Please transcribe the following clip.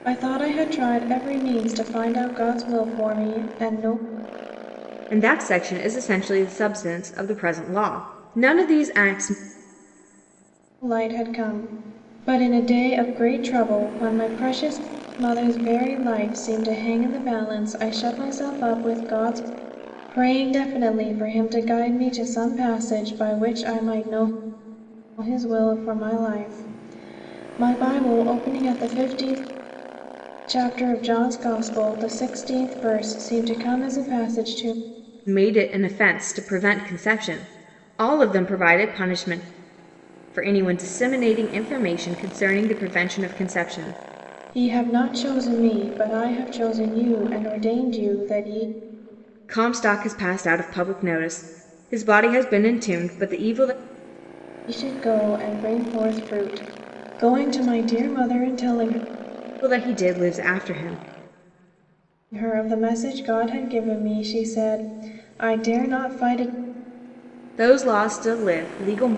I thought I had tried every means to find out God's will for me, and nope. And that section is essentially the substance of the present law. None of these acts light had come, but in a day of great trouble, when my precious mother's very life seemed to hang in the balance, I shut myself up with God's, praying definitely for him to guide me to some passage by which I might know his will for my life. My Bible, opening at the 15th chapter of John's Gospel, the 16th verse, seemed to come as a passage to made it an offense to prevent conception. All of them provided punishment for anyone disseminating information concerning the prevention of conception. Ye have not chosen me, but I have chosen you, and ordained you, that ye... Comstock has passed out of public notice. His body has been entombed, but the evil that ye should go and bring forth fruit. Going to my dear mother and telling her that he did lives after him. Her of the message God had given me, she said, I dare not fight it. Those laws still live, legal